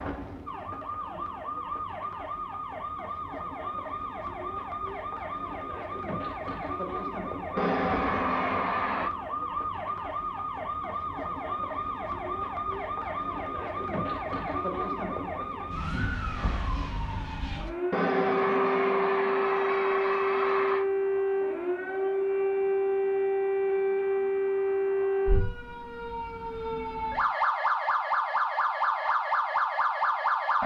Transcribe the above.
(no speech)